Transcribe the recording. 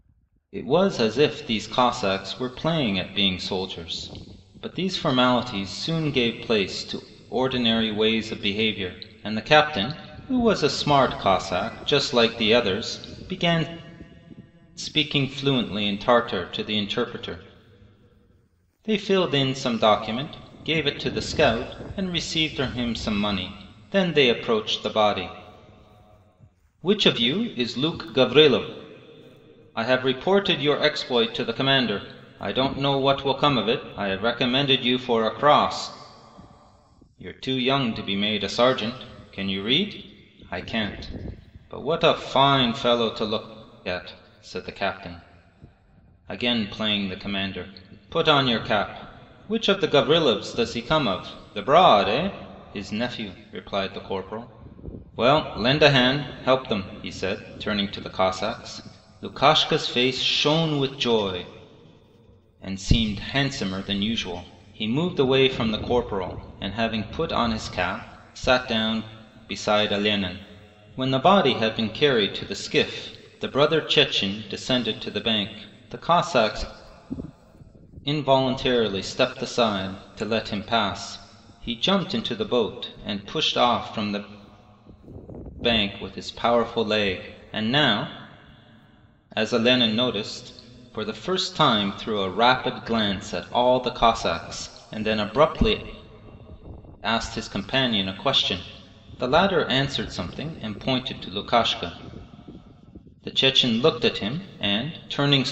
It was as if these Cossacks were playing at being soldiers. But these formalities soon gave place to ordinary ways of behaviour, and the captain, who was a smart Cossack just like the others, began speaking fluently in Tartar to the interpreter. They filled in some document, gave it to the scout, and received from him some money. Then they approached the body. 'Which of you is Luke Gavrilov? I have reported your exploit to the commander. I don't know what will come of it. I have recommended you for a cross.' 'You're too young to be made a sergeant. Can you read?' 'I can't.' 'But what a fine fellow to look at,' said the captain, again playing the commander. 'Put on your cap. Which of the Gavrilovs does he come of? The Broad, eh?' 'His nephew,' replied the corporal. 'Well, lend a hand, help them,' he said, turning to the Cossacks. Lukashka's face shone with joy and seemed handsomer than usual. He moved away from the corporal, and having put on his cap, sat down beside Olenin. When the body had been carried to the skiff, the brother Chechen descended to the bank. The Cossacks involuntarily stepped aside to let him pass. He jumped into the boat and pushed off from the bank with his powerful leg, and now, as Olenin noticed, for the first time threw a rapid glance at all the Cossacks, and then abruptly asked his companion a question. The latter answered something and pointed to Lukashka. The Chechen looked at him and, turning